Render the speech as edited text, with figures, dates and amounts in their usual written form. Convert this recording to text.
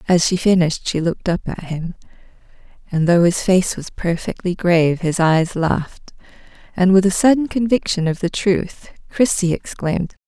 As she finished, she looked up at him, and though his face was perfectly grave, his eyes laughed, and with a sudden conviction of the truth, Christie exclaimed,